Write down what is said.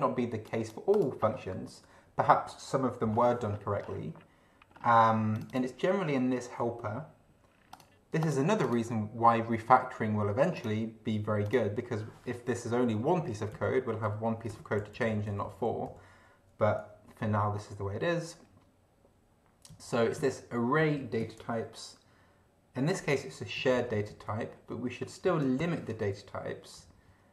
not be the case for all functions. Perhaps some of them were done correctly. And it's generally in this helper. This is another reason why refactoring will eventually be very good, because if this is only one piece of code, we'll have one piece of code to change and not 4. But for now, this is the way it is. So it's this array data types. In this case, it's a shared data type, but we should still limit the data types